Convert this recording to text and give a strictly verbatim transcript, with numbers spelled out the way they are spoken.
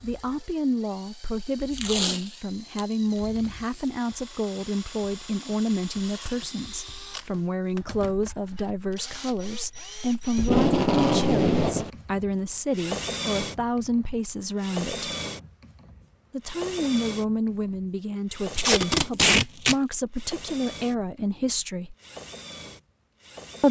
The Oppian Law prohibited women from having more than half an ounce of gold employed in ornamenting their persons, from wearing clothes of divers colours, and from riding in chariots either in the city or a thousand paces round it. The time when the Roman women began to appear in public marks a particular era in history.